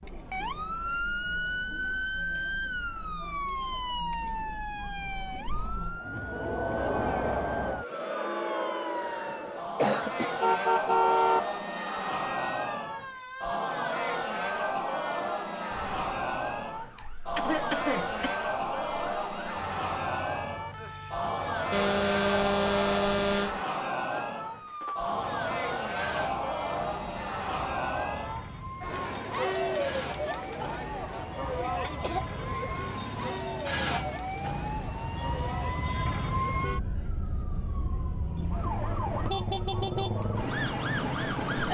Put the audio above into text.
(no speech)